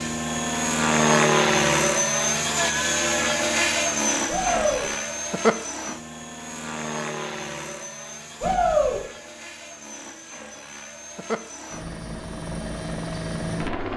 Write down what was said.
(no speech)